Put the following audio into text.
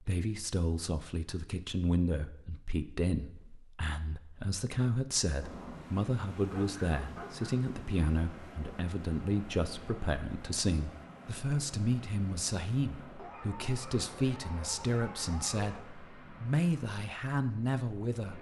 Davy stole softly to the kitchen window and peeked in. And, as the cow had said, Mother Hubbard was there, sitting at the piano and evidently just preparing to sing. The first to meet him was Sahim, who kissed his feet in the stirrups and said, "May thy hand never wither."